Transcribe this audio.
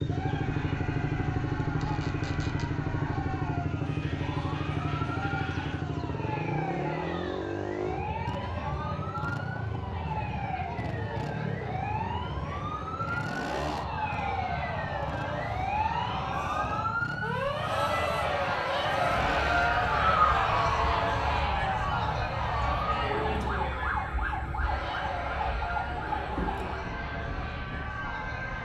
(no speech)